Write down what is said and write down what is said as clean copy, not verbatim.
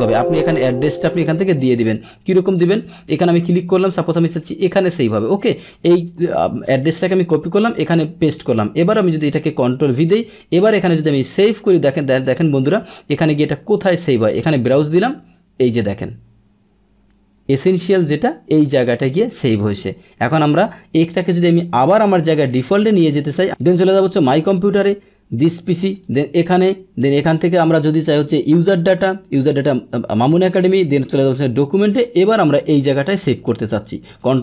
তবে আপনি এখানে অ্যাড্রেসটা আপনি এখান থেকে দিয়ে দিবেন। কীরকম দিবেন, এখানে আমি ক্লিক করলাম, সাপোজ আমি চাচ্ছি এখানে সেভ হবে। ওকে, এই অ্যাড্রেসটাকে আমি কপি করলাম, এখানে পেস্ট করলাম। এবার আমি যদি এটাকে কন্ট্রোল ভি দিই, এবার এখানে যদি আমি সেভ করি, দেখেন বন্ধুরা এখানে গিয়ে এটা কোথায় সেভ হয়, এখানে ব্রাউজ দিলাম, এই যে দেখেন এসেনশিয়াল যেটা এই জায়গাটায় গিয়ে সেভ হয়েছে। এখন আমরা একটাকে যদি আমি আবার আমার জায়গায় ডিফল্টে নিয়ে যেতে চাই, দেন চলে যাবো হচ্ছে মাই কম্পিউটারে, দিস পিসি, দেন এখান থেকে আমরা যদি চাই হচ্ছে ইউজার ডাটা মামুন একাডেমি, দেন চলে যাচ্ছে ডকুমেন্টে। এবার আমরা এই জায়গাটায় সেভ করতে চাচ্ছি।